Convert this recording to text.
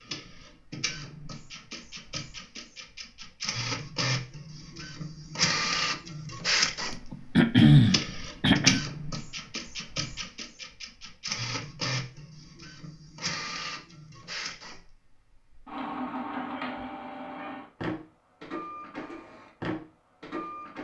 (no speech)